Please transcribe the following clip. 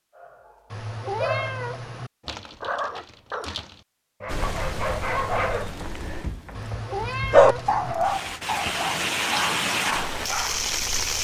(no speech)